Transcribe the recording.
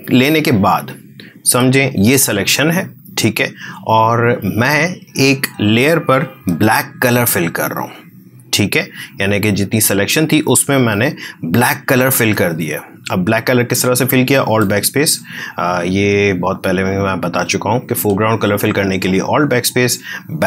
लेने के बाद समझें ये सिलेक्शन है, ठीक है, और मैं एक लेयर पर ब्लैक कलर फिल कर रहा हूँ, ठीक है, यानी कि जितनी सिलेक्शन थी उसमें मैंने ब्लैक कलर फिल कर दिया। अब ब्लैक कलर किस तरह से फिल किया, ऑल्ट बैकस्पेस, ये बहुत पहले मैं बता चुका हूँ कि फोरग्राउंड कलर फिल करने के लिए ऑल्ट बैकस्पेस,